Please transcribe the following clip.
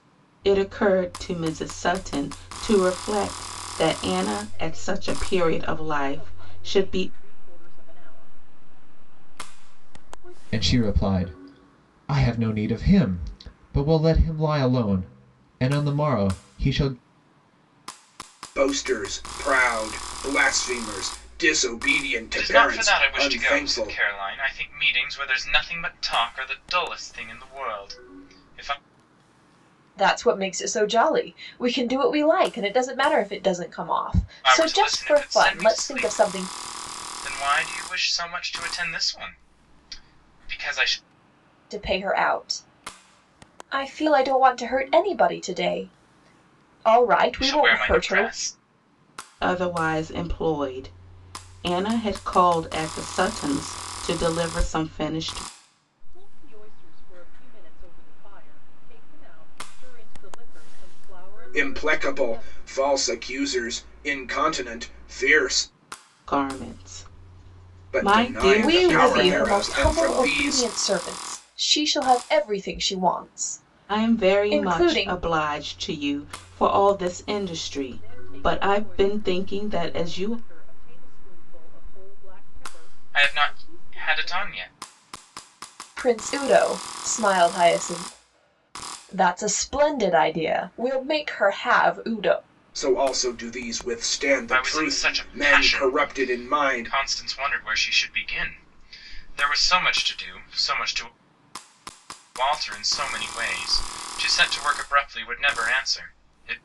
It occurred to Mrs. Sutton to reflect that Anna, at such a period of life, should be... And she replied, I have no need of him, but will let him lie alone, and on the morrow he shall... Boasters, proud, blasphemers, disobedient to parents, unthankful. It is not for that I wish to go, said Caroline. I think meetings where there's nothing but talk are the dullest thing in the world. That's what makes it so jolly. We can do what we like, and it doesn't matter if it doesn't come off. So just for fun, let's think of something... Then why do you wish so much to attend this one? Because I should... To pay her out. I feel I don't want to hurt anybody today. All right, we won't hurt her. Otherwise employed. Anna had called at the Suttons to deliver some finished... Implacable, false accusers, incontinent, fierce garments. But my dear, we will be her most humble, obedient servants. She shall have everything she wants. I am very much obliged to you for all this industry, but I've been thinking that as you... I have not had it on yet. Prince Udo, smiled Hyacinth. That's a splendid idea. We'll make her have Udo. So also do these withstand the truth. Men corrupted in mind. Constance wondered where she should begin. There was so much to do, so much to alter in so many ways. To set to work abruptly would never answer.